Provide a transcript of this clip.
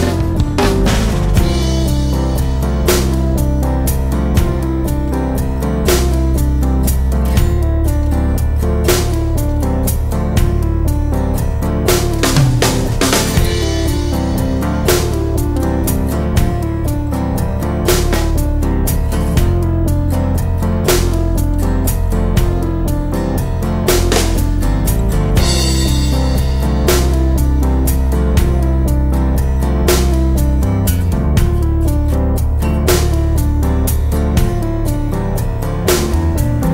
(no speech)